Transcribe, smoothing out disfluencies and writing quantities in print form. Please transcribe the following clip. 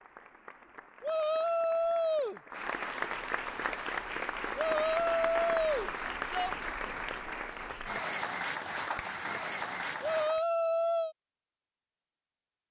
Woo! Woo! Woo!